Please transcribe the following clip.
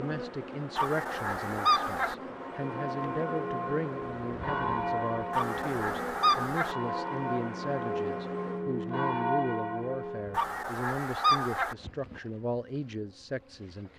domestic insurrections amongst us, and has endeavored to bring on the inhabitants of our frontiers the merciless Indian savages, whose known rule of warfare is an undistinguished destruction of all ages, sexes, and